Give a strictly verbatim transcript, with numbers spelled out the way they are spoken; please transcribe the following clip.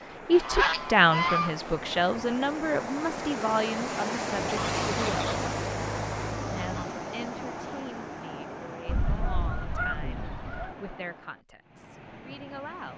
He took down from his bookshelves a number of musty volumes on the subject of the duello, and entertained me for a long time with their contents, reading aloud.